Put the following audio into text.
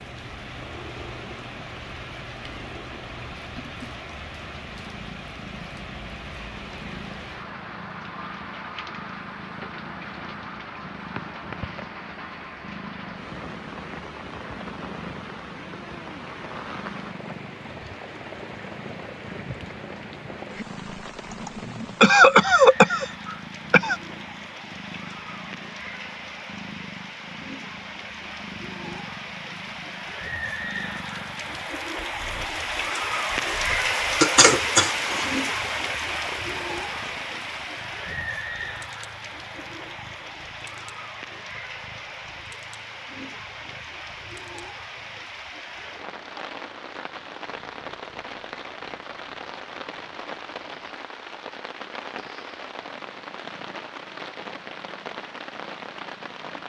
(no speech)